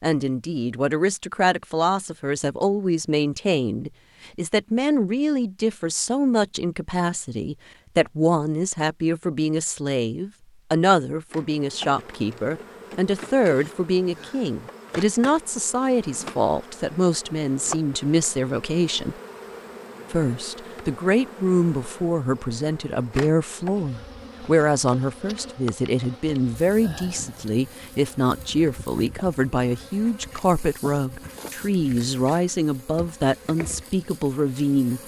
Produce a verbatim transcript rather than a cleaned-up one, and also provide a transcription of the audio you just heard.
and indeed what aristocratic philosophers have always maintained, is that men really differ so much in capacity that one is happier for being a slave, another for being a shopkeeper, and a third for being a king. It is not society's fault that most men seem to miss their vocation. First, the great room before her presented a bare floor, whereas on her first visit it had been very decently, if not cheerfully, covered by a huge carpet rug, trees rising above that unspeakable ravine,